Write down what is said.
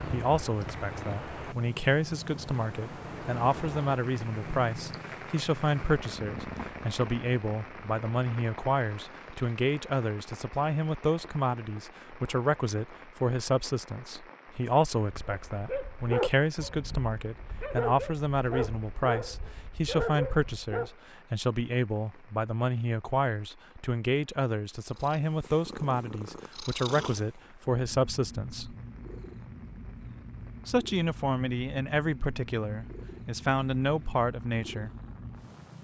He also expects that, when he carries his goods to market, and offers them at a reasonable price, he shall find purchasers, and shall be able, by the money he acquires, to engage others to supply him with those commodities which are requisite for his subsistence. He also expects that, when he carries his goods to market, and offers them at a reasonable price, he shall find purchasers, and shall be able, by the money he acquires, to engage others to supply him with those commodities which are requisite for his subsistence. Such uniformity in every particular is found in no part of nature.